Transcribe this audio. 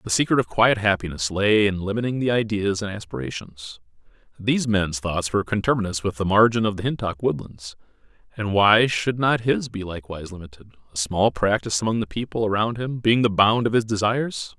The secret of quiet happiness lay in limiting the ideas and aspirations. These men's thoughts were conterminous with the margin of the Hintock woodlands. And why should not his be likewise limited, a small practice among the people around him being the bound of his desires?